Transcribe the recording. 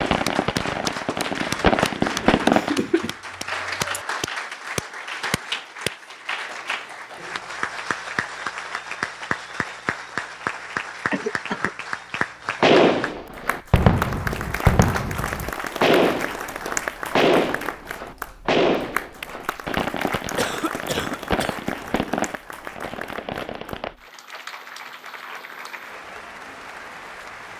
(no speech)